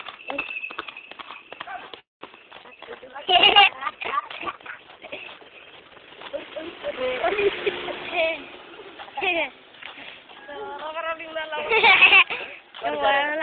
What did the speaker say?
(no speech)